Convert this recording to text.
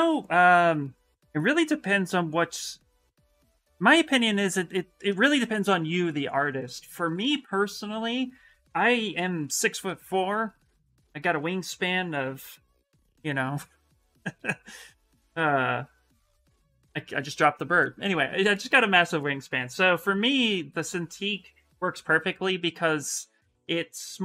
It really depends on what's... My opinion is it really depends on you, the artist. For me personally, I am 6'4". I got a wingspan of, you know... I just dropped the bird. Anyway, I just got a massive wingspan. So for me, the Cintiq works perfectly because it's